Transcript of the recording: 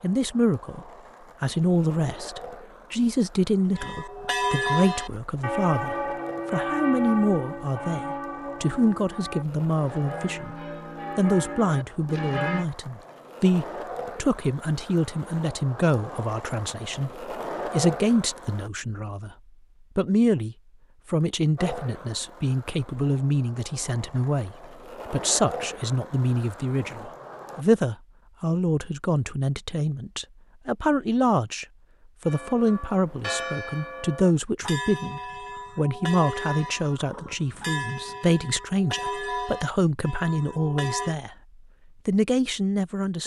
In this miracle, as in all the rest, Jesus did in little the great work of the Father. For how many more are they to whom God has given the marvel of vision than those blind whom the Lord enlightened? The took him and healed him and let him go of our translation is against the notion rather, but merely from its indefiniteness being capable of meaning that he sent him away. But such is not the meaning of the original. Thither our Lord had gone to an entertainment, apparently large, for the following parable is spoken to those which were bidden, when he marked how they chose out the chief rooms, lady stranger, but the home companion always there. The negation never understood.